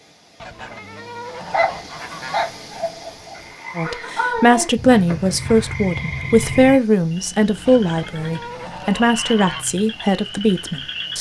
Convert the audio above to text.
Master Glennie was first warden, with fair rooms and a full library, and Master Ratsey, head of the bedesmen.